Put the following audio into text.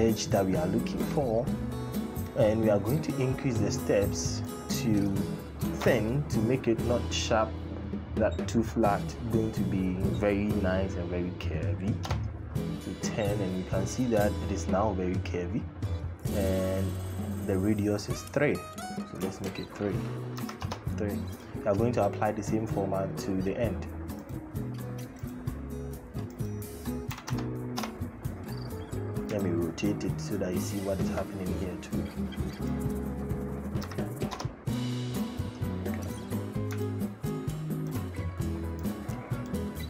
edge that we are looking for, and we are going to increase the steps to thin to make it not sharp, that too flat, going to be very nice and very curvy. To 10, and you can see that it is now very curvy, and the radius is 3, so let's make it 3. We are going to apply the same format to the end. Let me rotate it so that you see what is happening here too.